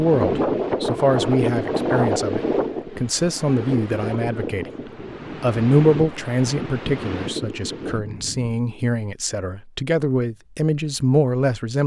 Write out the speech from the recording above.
The world, so far as we have experience of it, consists on the view that I am advocating, of innumerable transient particulars such as occurring, seeing, hearing, etc., together with images more or less resembling